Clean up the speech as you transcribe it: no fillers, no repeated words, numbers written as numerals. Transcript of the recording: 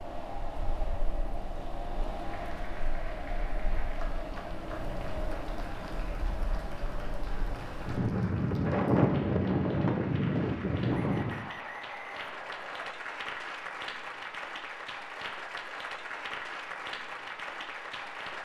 (no speech)